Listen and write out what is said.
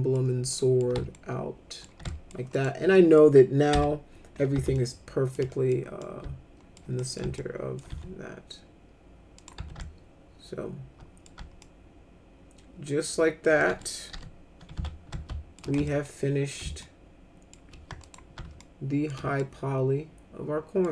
emblem and sword out like that. And I know that now everything is perfectly in the center of that. So just like that, we have finished the high poly of our coin.